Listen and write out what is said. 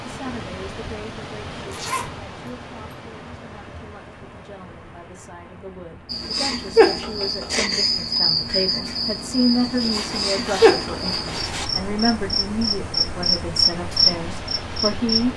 Saturday is the day for great feast. At 2 o'clock we went to have lunch with the gentleman by the side of the wood. The Duchess, when she was at some distance down the table, had seen that her niece and Lord Rufford were intimate, and remembered immediately what had been said upstairs, for he,